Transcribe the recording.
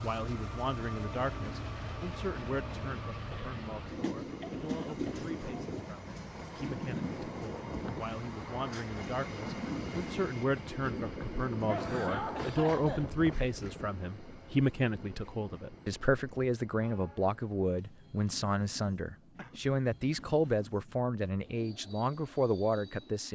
While he was wandering in the darkness, uncertain where to turn from the unlocked door, a door opened 3 paces from him. He mechanically took hold. While he was wandering in the darkness, uncertain where to turn from Capernaum's door, a door opened 3 paces from him. He mechanically took hold of it. As perfectly as the grain of a block of wood when sawn asunder, showing that these coal beds were formed at an age long before the water cut this